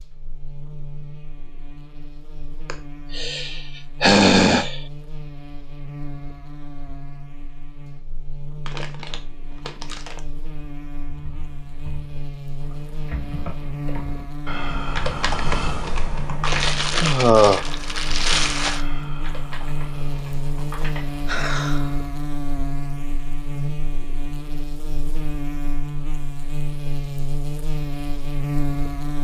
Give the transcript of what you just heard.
(no speech)